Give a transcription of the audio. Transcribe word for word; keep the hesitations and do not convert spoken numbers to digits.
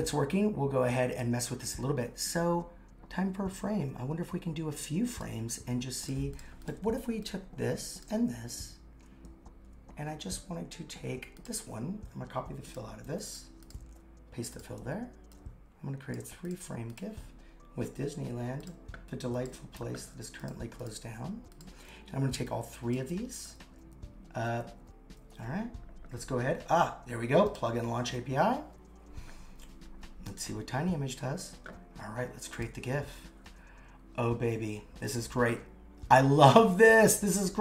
it's working, we'll go ahead and mess with this a little bit. So time per frame. I wonder if we can do a few frames and just see, like, what if we took this and this, and I just wanted to take this one. I'm gonna copy the fill out of this, paste the fill there. I'm gonna create a three frame GIF with Disneyland, the delightful place that is currently closed down. And I'm gonna take all three of these. Uh, all right, let's go ahead. Ah, there we go, plug in launch A P I. Let's see what Tiny Image does. All right, let's create the GIF. Oh baby, this is great. I love this, this is great.